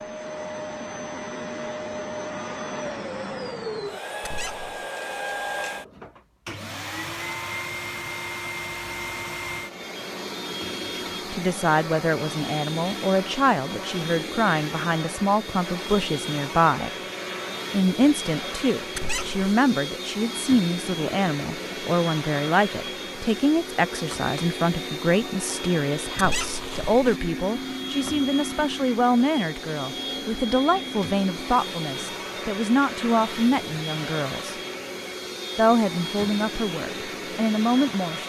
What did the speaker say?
To decide whether it was an animal or a child that she heard crying behind a small clump of bushes nearby. In an instant, too, she remembered that she had seen this little animal, or one very like it, taking its exercise in front of a great mysterious house. To older people, she seemed an especially well-mannered girl, with a delightful vein of thoughtfulness that was not too often met in young girls. Belle had been folding up her work, and in a moment more